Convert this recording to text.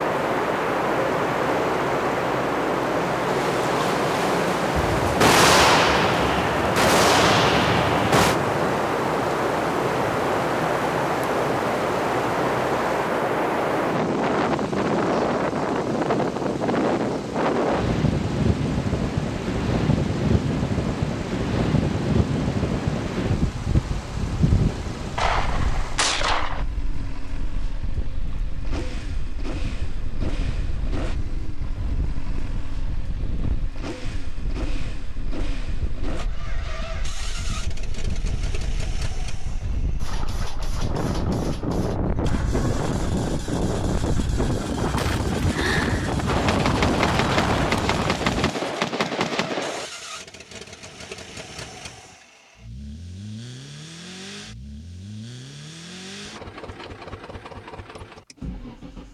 (no speech)